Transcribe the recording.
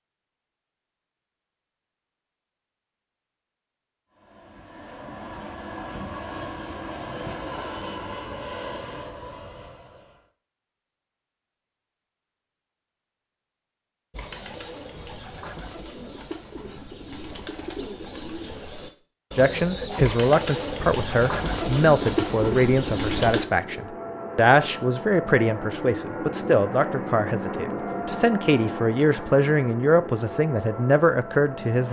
Objections, his reluctance to part with her melted before the radiance of her satisfaction. Dash was very pretty and persuasive, but still, Dr. Carr hesitated. To send Katie for a year's pleasuring in Europe was a thing that had never occurred to his